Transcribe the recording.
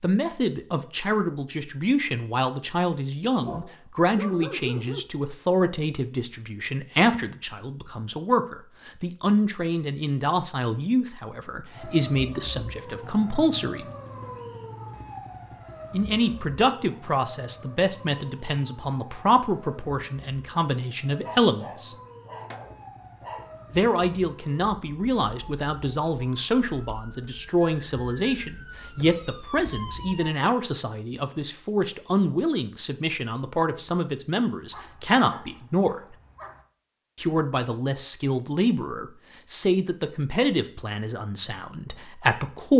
The method of charitable distribution while the child is young gradually changes to authoritative distribution after the child becomes a worker. The untrained and indocile youth, however, is made the subject of compulsory. In any productive process, the best method depends upon the proper proportion and combination of elements. Their ideal cannot be realized without dissolving social bonds and destroying civilization, yet the presence, even in our society, of this forced, unwilling submission on the part of some of its members cannot be ignored. Cured by the less skilled laborer, say that the competitive plan is unsound. At the core,